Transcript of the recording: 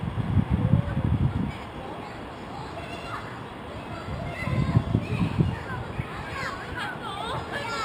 (no speech)